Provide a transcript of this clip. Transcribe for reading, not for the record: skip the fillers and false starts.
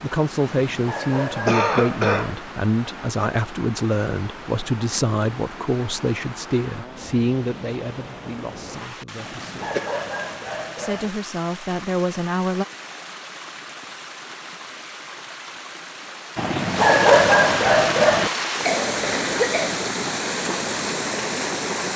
The consultation seemed to be of great moment, and, as I afterwards learned, was to decide what course they should steer, seeing that they evidently lost sight of their pursuer. Said to herself that there was an hour left.